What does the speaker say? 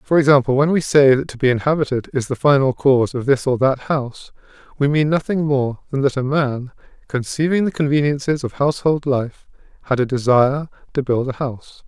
For example, when we say that to be inhabited is the final cause of this or that house, we mean nothing more than that a man, conceiving the conveniences of household life, had a desire to build a house.